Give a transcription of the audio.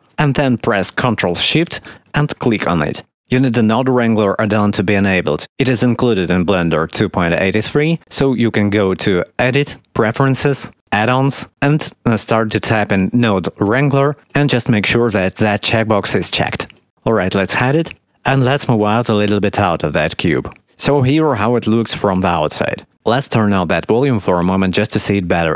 and then press Ctrl-Shift and click on it. You need the Node Wrangler add-on to be enabled. It is included in Blender 2.83, so you can go to Edit, Preferences, Add-ons, and start to type in Node Wrangler, and just make sure that that checkbox is checked. Alright, let's hide it, and let's move out a little bit out of that cube. So here how it looks from the outside. Let's turn out that volume for a moment just to see it better.